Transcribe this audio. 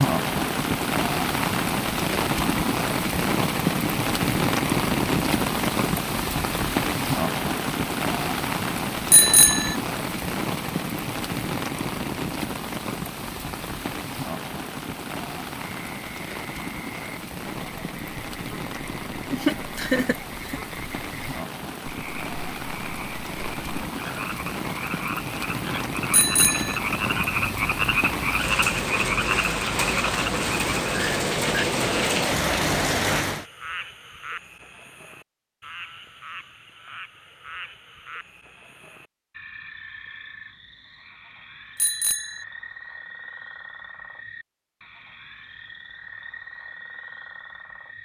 (no speech)